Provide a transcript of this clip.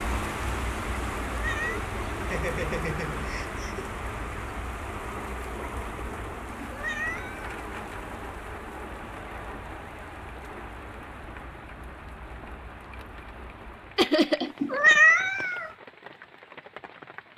(no speech)